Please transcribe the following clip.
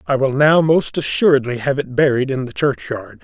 I will now most assuredly have it buried in the churchyard,